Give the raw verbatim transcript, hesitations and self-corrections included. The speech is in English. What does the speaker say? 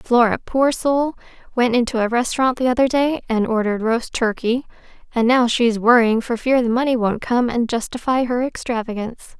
Flora, poor soul, went into a restaurant the other day and ordered roast turkey, and now she's worrying for fear the money won't come and justify her extravagance.